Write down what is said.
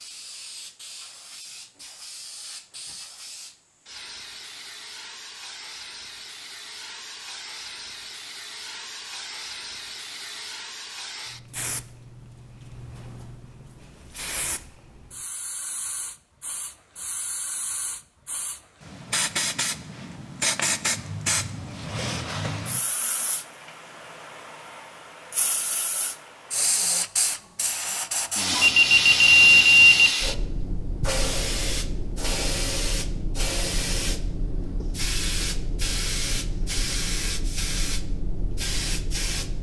(no speech)